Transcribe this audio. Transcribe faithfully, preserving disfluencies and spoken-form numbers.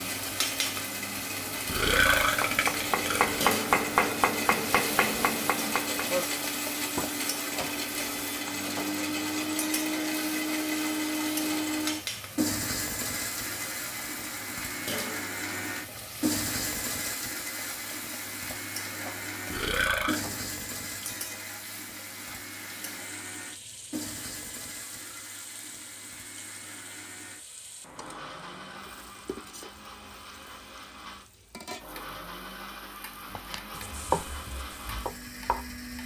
(no speech)